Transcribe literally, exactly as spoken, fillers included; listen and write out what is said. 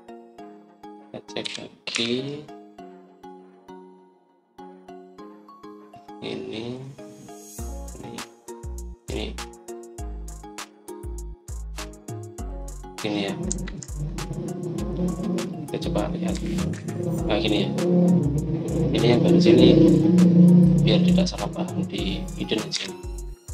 Kita cek lagi ini ini ini ini ya, kita coba lihat. Nah gini ya, ini yang baru sini biar tidak salah paham di hidden sini.